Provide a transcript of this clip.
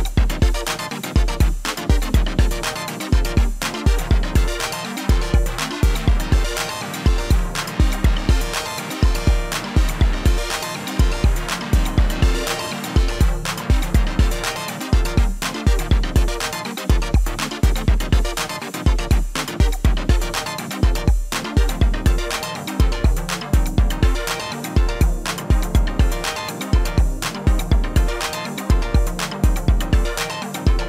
(no speech)